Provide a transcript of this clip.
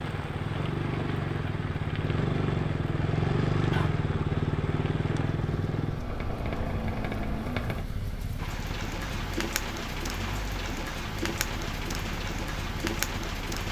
(no speech)